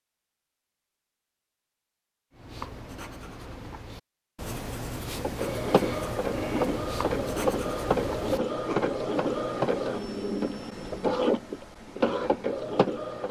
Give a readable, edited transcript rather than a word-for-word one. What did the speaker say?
(no speech)